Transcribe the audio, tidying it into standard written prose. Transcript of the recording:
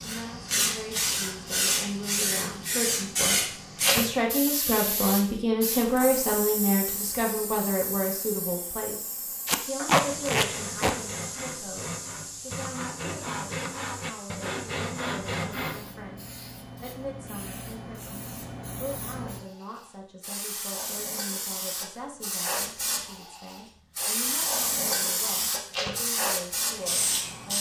He straightened the scrub floor and began a temporary settling there to discover whether it were a suitable place. He only had to wait and hide in his toes to find out at midsummer and Christmas. Little towns are not such as every culture and the father possesses of it, she would say, and you must not go away, but being very sure.